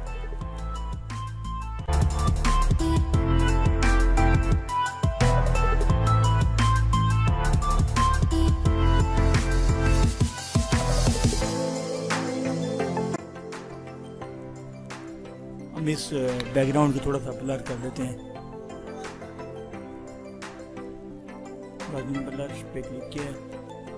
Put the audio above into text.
हम इस बैकग्राउंड को थोड़ा सा ब्लर कर देते हैं। ब्लर पे क्लिक किया।